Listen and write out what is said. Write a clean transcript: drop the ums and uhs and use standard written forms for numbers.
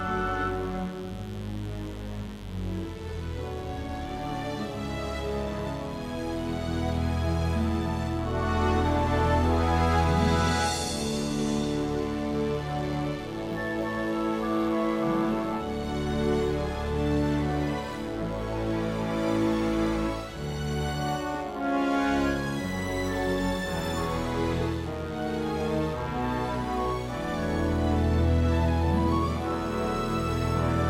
(no speech)